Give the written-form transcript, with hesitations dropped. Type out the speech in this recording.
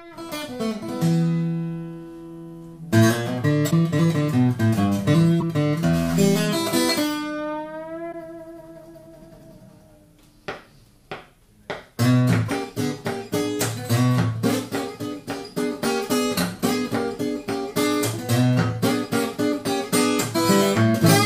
(no speech)